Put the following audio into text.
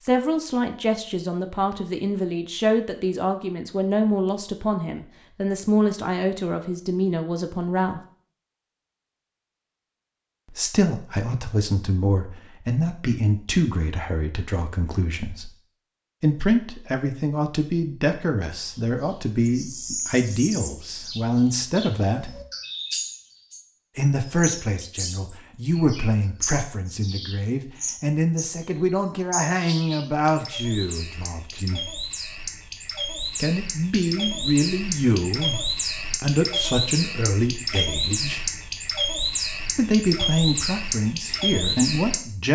Several slight gestures on the part of the invalid showed that these arguments were no more lost upon him than the smallest iota of his demeanour was upon Ralph. "Still, I ought to listen to more, and not be in too great a hurry to draw conclusions. In print, everything ought to be decorous. There ought to be ideals, while instead of that..." "In the first place, General, you were playing preference in the grave, and in the second, we don't care a hang about you, Tolkien. Can it be really you, and at such an early age? Would they be playing preference here? And what